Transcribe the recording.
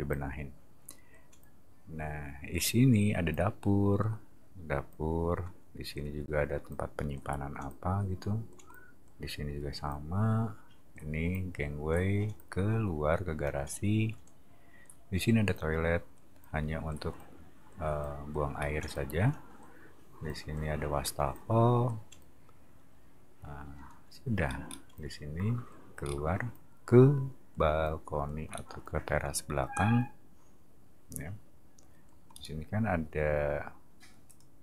dibenahin. Nah, di sini ada dapur. Di sini juga ada tempat penyimpanan apa gitu. Di sini juga sama. Ini gangway keluar ke garasi. Di sini ada toilet hanya untuk buang air saja. Di sini ada wastafel. Sudah. Di sini keluar ke balkoni atau ke teras belakang. Ya. Di sini kan ada